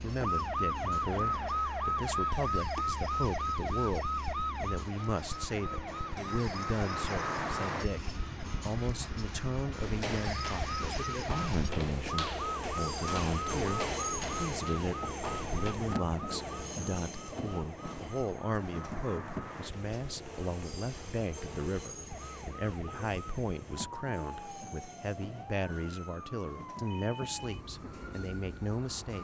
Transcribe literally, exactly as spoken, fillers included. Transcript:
Remember, Dick, my boy, that this Republic is the hope of the world, and that we must save it. It will be done, sir, said Dick, almost in the tone of a young optimist. For more information or to volunteer, please visit LibriVox dot org. The whole army of Pope was massed along the left bank of the river, and every high point was crowned with heavy batteries of artillery. It never sleeps, and they make no mistake